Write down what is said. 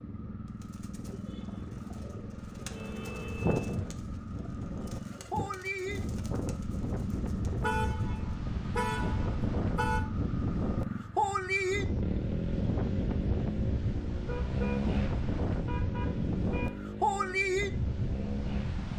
Holy!